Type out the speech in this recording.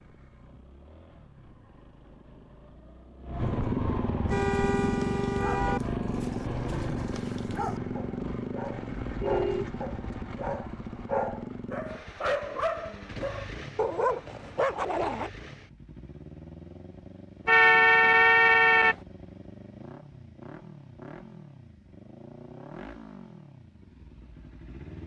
(no speech)